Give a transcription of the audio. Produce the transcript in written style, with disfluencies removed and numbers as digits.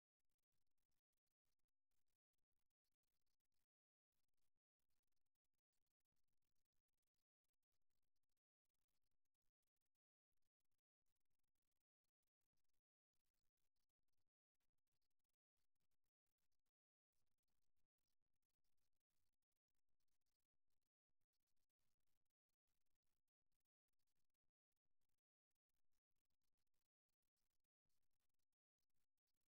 (no speech)